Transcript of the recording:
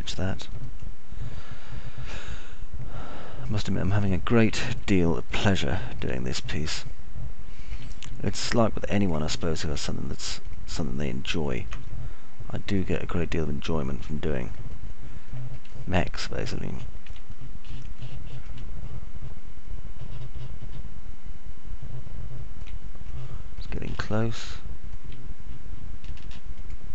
That. I must admit I'm having a great deal of pleasure doing this piece. It's like with anyone, I suppose, who has something they enjoy. I do get a great deal of enjoyment from doing mechs, basically. It's getting close.